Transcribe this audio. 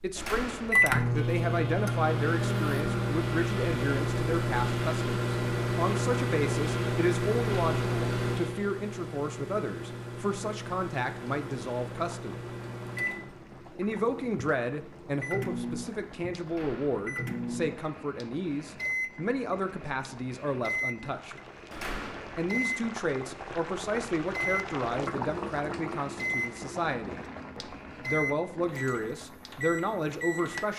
It springs from the fact that they have identified their experience with rigid adherence to their past customs. On such a basis, it is wholly logical to fear intercourse with others, for such contact might dissolve custom. In evoking dread and hope of specific tangible reward, say comfort and ease, many other capacities are left untouched. And these two traits are precisely what characterize the democratically constituted society. Their wealth luxurious, their knowledge overspecial.